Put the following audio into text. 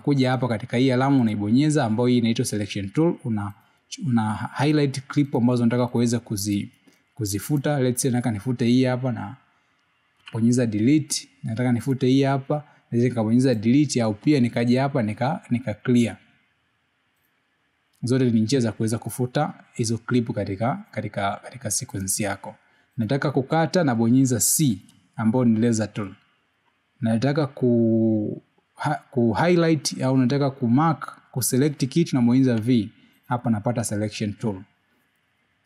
kuja hapa katika hii alama unaibonyeza ambayo hii inaitwa selection tool, una highlight clip ambazo unataka kuweza kuzifuta. Let's say nataka nifute hii hapa na bonyeza delete, nataka nifute hii hapa naweza nikabonyeza delete, au pia nikaja hapa nika clear. Zote ni njia za kuweza kufuta hizo clip katika sequence yako. Nataka kukata na bonyeza C ambayo ni laser tool. Nataka ku highlight au nataka ku mark, ku select kitu na bonyeza V. Hapa napata selection tool.